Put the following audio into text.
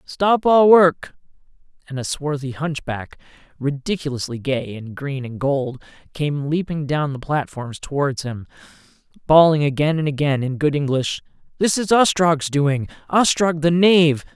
Stop all work!" And a swarthy hunchback, ridiculously gay in green and gold, came leaping down the platforms towards him, bawling again and again in good English, "This is Ostrog's doing! Ostrog the knave!